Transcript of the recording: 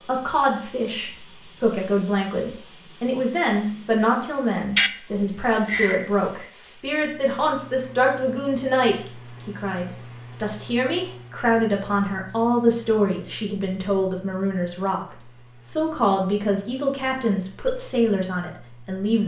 "A codfish," Hook echoed blankly; and it was then, but not till then, that his proud spirit broke. "Spirit that haunts this dark lagoon to night," he cried, "dost hear me?" Crowded upon her all the stories she had been told of Marooner's Rock, so called because evil captains put sailors on it and leave